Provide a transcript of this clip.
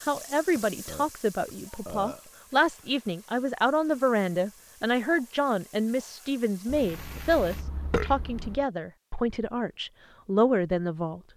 How everybody talks about you, Papa. Last evening I was out on the veranda, and I heard John and Miss Stevens' maid, Phyllis, talking together. Pointed arch, lower than the vault.